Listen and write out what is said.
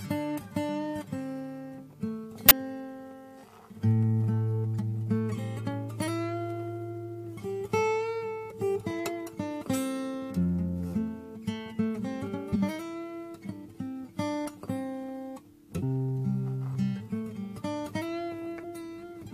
(no speech)